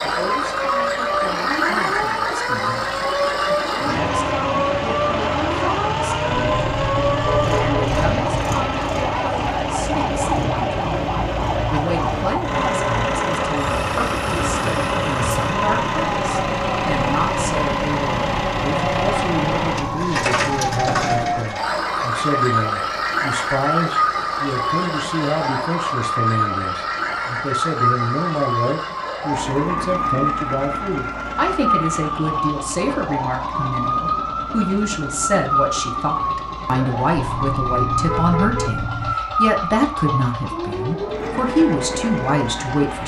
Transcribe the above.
Os pais iam tendo to see how defenseless the land is. But they said to him, "No, my lord, your servants have come to buy food." I think it is a good deal safer, remarked Hymenaea, who usually said what she thought. Find a wife with a white tip on her tail. Yet that could not have been, for he was too wise to wait for